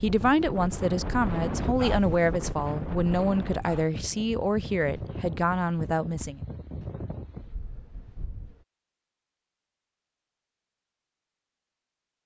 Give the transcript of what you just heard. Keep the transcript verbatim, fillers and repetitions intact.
He divined at once that his comrades, wholly unaware of his fall, when no one could either see or hear it, had gone on without missing it.